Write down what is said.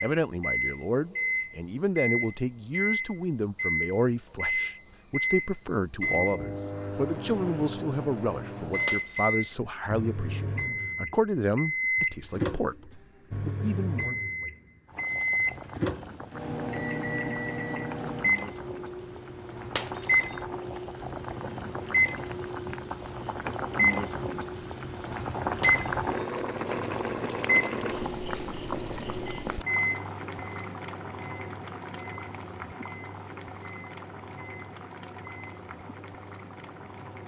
Evidently, my dear lord, and even then it will take years to wean them from Maori flesh, which they prefer to all others, for the children will still have a relish for what their fathers so highly appreciate. According to them, it tastes like pork, with even more flavor.